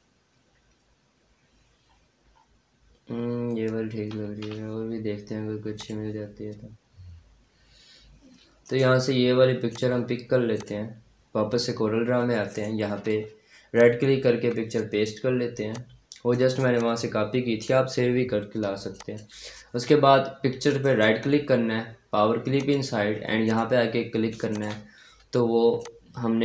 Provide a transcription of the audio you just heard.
ये वाली ठीक लग रही है, और भी देखते हैं अगर कुछ मिल जाती है तो यहाँ से ये वाली पिक्चर हम पिक कर लेते हैं। वापस से कोरल ड्रा में आते हैं, यहाँ पे राइट क्लिक करके पिक्चर पेस्ट कर लेते हैं। वो जस्ट मैंने वहाँ से कॉपी की थी, आप सेव भी करके ला सकते हैं। उसके बाद पिक्चर पे राइट क्लिक करना है, पावर क्लिप इनसाइड, एंड यहाँ पे आके क्लिक करना है। तो वो हमने